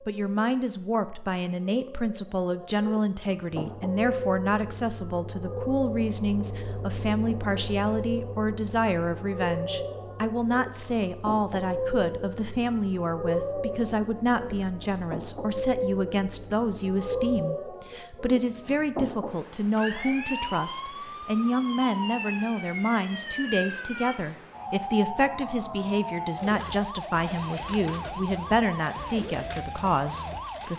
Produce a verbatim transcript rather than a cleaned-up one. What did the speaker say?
but your mind is warped by an innate principle of general integrity and therefore not accessible to the cool reasonings of family partiality or a desire of revenge. I will not say all that I could of the family you are with, because I would not be ungenerous or set you against those you esteem. But it is very difficult to know whom to trust, and young men never know their minds two days together. If the effect of his behavior does not justify him with you, we had better not seek after the cause.